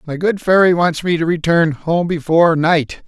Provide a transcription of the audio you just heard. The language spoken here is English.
My good fairy wants me to return home before night.